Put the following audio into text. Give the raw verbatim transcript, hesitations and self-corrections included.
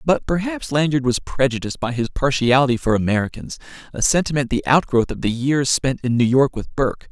But perhaps Lanyard was prejudiced by his partiality for Americans, a sentiment the outgrowth of the years spent in New York with Burke.